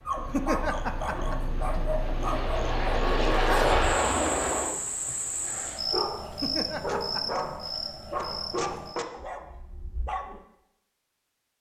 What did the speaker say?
(no speech)